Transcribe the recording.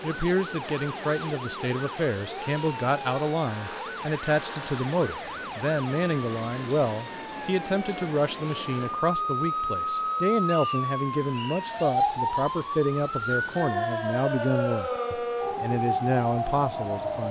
It appears that getting frightened of the state of affairs, Campbell got out a line and attached it to the motor. Then, manning the line well, he attempted to rush the machine across the weak place. Day and Nelson, having given much thought to the proper fitting up of their corner, have now begun work, and it is now impossible to find